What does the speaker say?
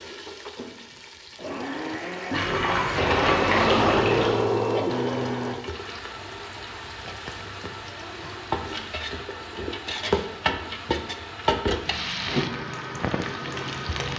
(no speech)